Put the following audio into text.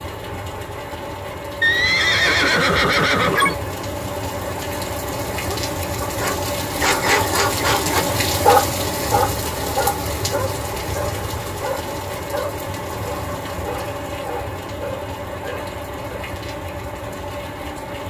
(no speech)